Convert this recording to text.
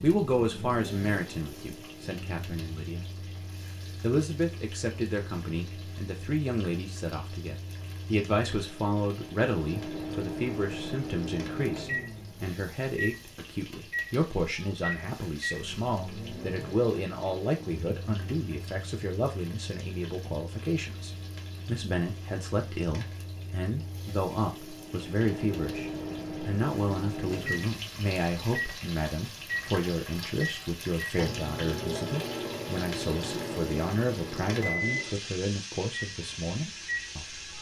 "We will go as far as Meryton with you," said Catherine and Lydia. Elizabeth accepted their company, and the 3 young ladies set off together. The advice was followed readily, for the feverish symptoms increased, and her head ached acutely. "Your portion is unhappily so small that it will in all likelihood undo the effects of your loveliness and amiable qualifications." Miss Bennet had slept ill, and, though up, was very feverish, and not well enough to leave her room. "May I hope, madam, for your interest with your fair daughter Elizabeth, when I solicit for the honour of a private audience with her in the course of this morning?"